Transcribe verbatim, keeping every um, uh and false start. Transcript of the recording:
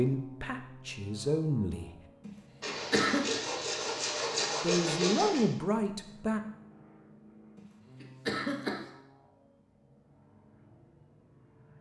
in patches only. Those long bright back